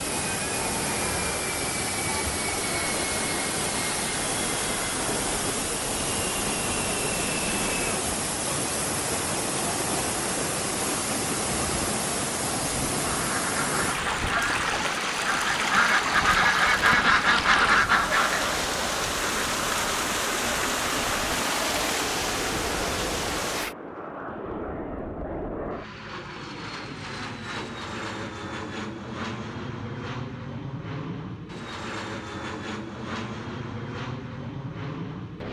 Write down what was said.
(no speech)